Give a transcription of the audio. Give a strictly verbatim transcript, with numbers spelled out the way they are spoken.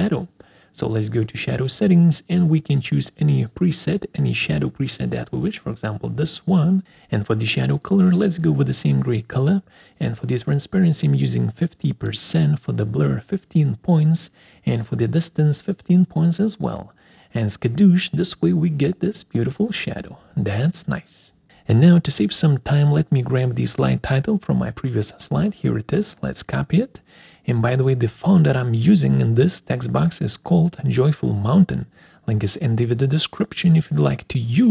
shadow. So let's go to shadow settings and we can choose any preset, any shadow preset that we wish, for example, this one. And for the shadow color, let's go with the same gray color. And for the transparency, I'm using fifty percent, for the blur, fifteen points, and for the distance, fifteen points as well. And skadoosh, this way we get this beautiful shadow. That's nice. And now to save some time, let me grab the slide title from my previous slide. Here it is. Let's copy it. And by the way, the font that I'm using in this text box is called Joyful Mountain. Link is in the video description if you'd like to use